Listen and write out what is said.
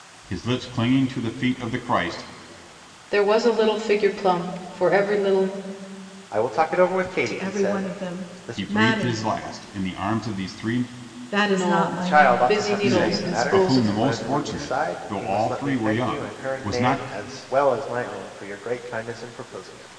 his lips clinging to the feet of the Christ. There was a little figure plump for every little... I will talk it over with Katie. Every one of them. He breathed his last in the arms of these three... That is not my child. Busy needles and spools. Of whom the most fortunate, though all three were young, was not... as well as my own for your great kindness in proposing it.